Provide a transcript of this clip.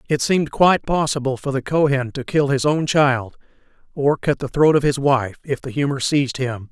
It seemed quite possible for the Kohen to kill his own child or cut the throat of his wife if the humor seized him.